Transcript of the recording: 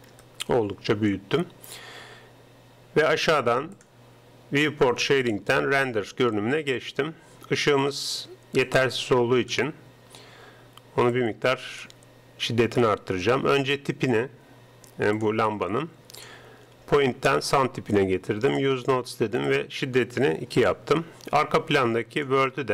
Oldukça büyüttüm. Ve aşağıdan Viewport Shading'den Render görünümüne geçtim. Işığımız yetersiz olduğu için onu bir miktar şiddetini arttıracağım. Önce tipini, yani bu lambanın Point'ten Sound tipine getirdim. Use Notes dedim ve şiddetini 2 yaptım. Arka plandaki World'ü de